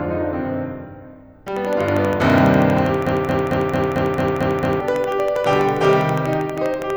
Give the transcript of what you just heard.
(no speech)